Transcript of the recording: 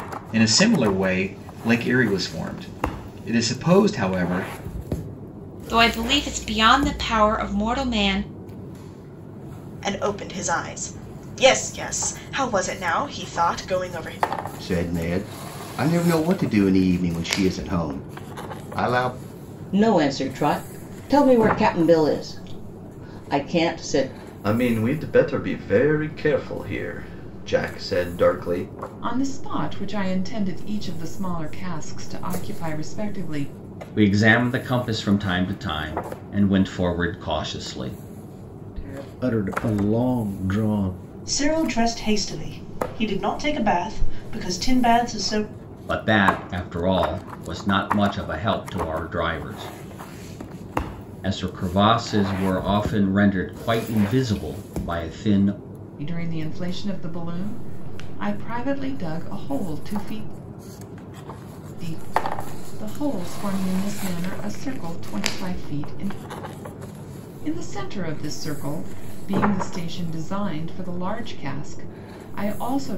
In a similar way, Lake Erie was formed. It is supposed, however, though I believe it's beyond the power of mortal man, and opened his eyes. Yes, how was it now, he thought, going over his... said Ned. I never know what to do in the evening when she isn't home. I allow... No, answered Trot. Tell me where Captain Bill is. I can't, said... I mean, we'd better be very careful here, Jack said darkly. On the spot which I intended each of the smaller casks to occupy respectively. We examined the compass from time to time and went forward cautiously. Tad uttered a long drawn. Cyril dressed hastily. He did not take a bath, because tin baths are so... But that, after all, was not much of a help to our drivers, as their crevasses were often rendered quite invisible by a thin... During the inflation of the balloon, I privately dug a hole 2 feet deep, the holes forming in this manner a circle 25 feet in the center of this circle, being the station designed for the large cask, I also